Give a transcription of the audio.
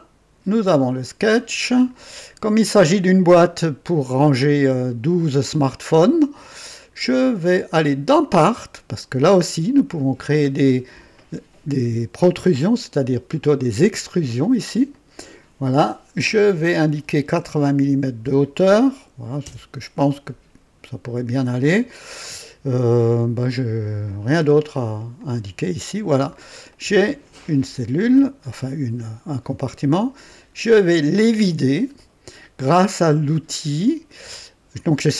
nous avons le sketch. Comme il s'agit d'une boîte pour ranger 12 smartphones, je vais aller dans Part, parce que là aussi nous pouvons créer des protrusions, c'est-à-dire plutôt des extrusions ici. Voilà, je vais indiquer 80 mm de hauteur, voilà, c'est ce que je pense que ça pourrait bien aller. Rien d'autre à indiquer ici. Voilà, j'ai une cellule, enfin un compartiment. Je vais les vider grâce à l'outil. Donc j'ai